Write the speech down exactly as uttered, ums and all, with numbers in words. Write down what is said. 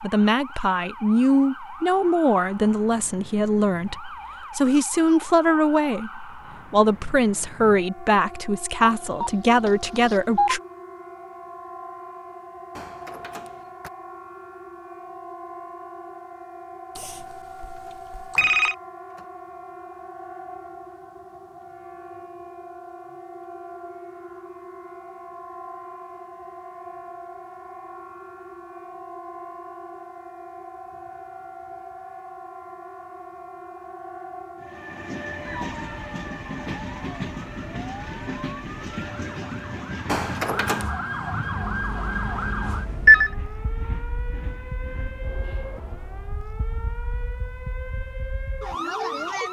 but the magpie knew no more than the lesson he had learned, so he soon fluttered away, while the prince hurried back to his castle to gather together a tr-